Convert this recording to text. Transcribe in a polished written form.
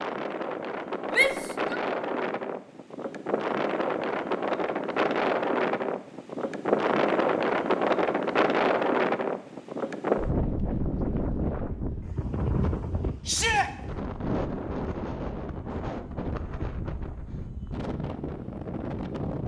(no speech)